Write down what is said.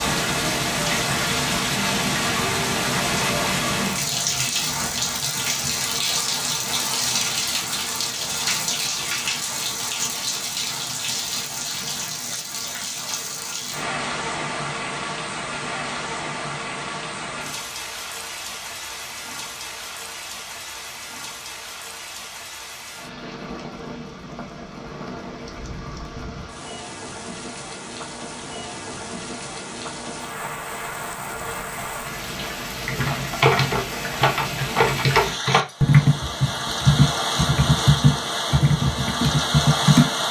(no speech)